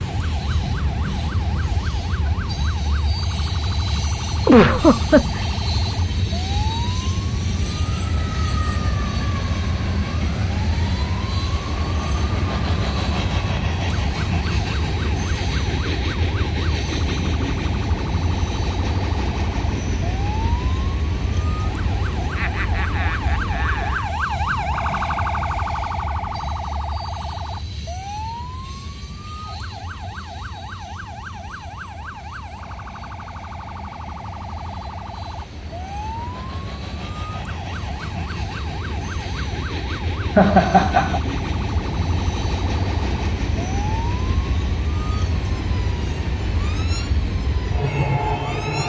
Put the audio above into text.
(no speech)